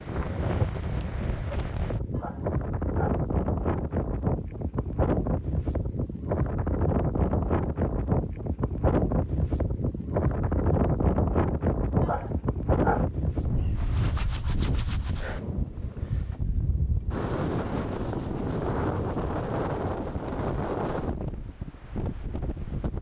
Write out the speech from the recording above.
(no speech)